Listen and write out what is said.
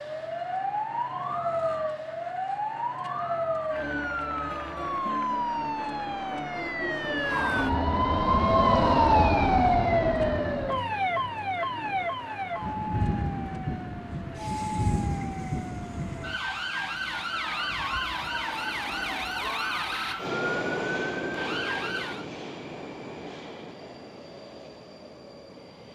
(no speech)